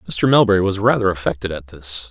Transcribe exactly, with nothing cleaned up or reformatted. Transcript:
Mister Melbury was rather affected at this.